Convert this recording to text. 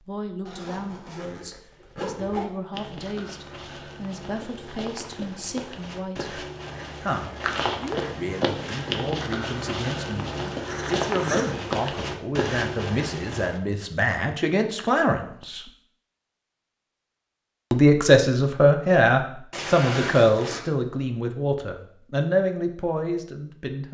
The boy looked around at the words, as though he were half dazed, and his baffled face turned sick and white. You really think all three things against me? It's remote comparable with that of Mrs. and Miss Batch against Clarence. The excesses of her hair, some of the curls still agleam with water, and knowingly poised and pinned